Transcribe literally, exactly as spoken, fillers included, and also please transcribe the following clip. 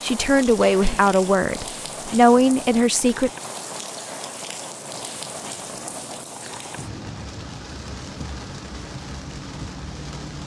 She turned away without a word, knowing in her secret